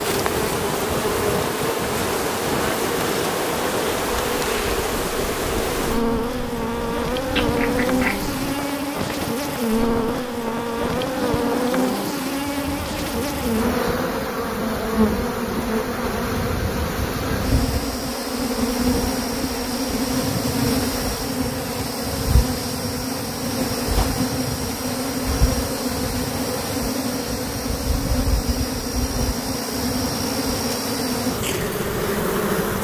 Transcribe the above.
(no speech)